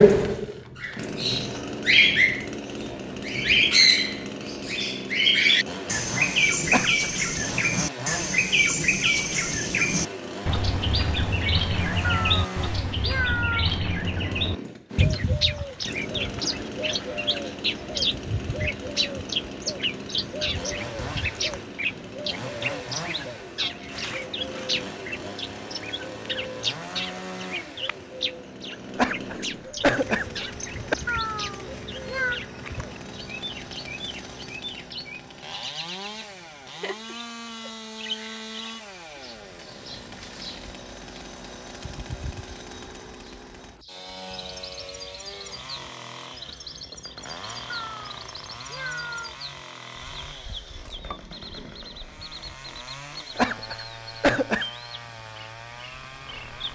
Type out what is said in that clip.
(no speech)